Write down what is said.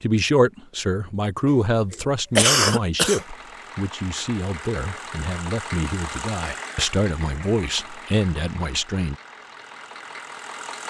To be short, sir, my crew have thrust me out of my ship, which you see out there, and have left me here to die. Start at my voice, end at my strain.